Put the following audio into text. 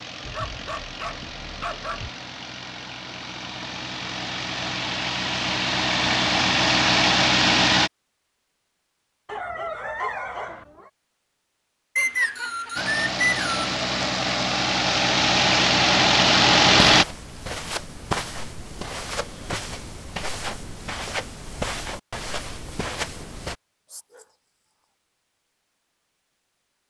(no speech)